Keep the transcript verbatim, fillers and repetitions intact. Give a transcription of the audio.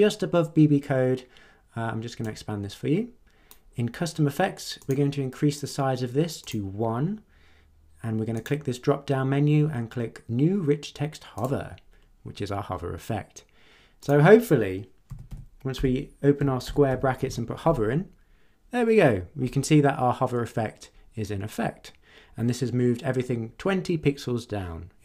just above B B code, uh, I'm just going to expand this for you. In custom effects, we're going to increase the size of this to one, and we're going to click this drop down menu and click new rich text hover, which is our hover effect. So hopefully, once we open our square brackets and put hover in, there we go. We can see that our hover effect is in effect. And this has moved everything twenty pixels down.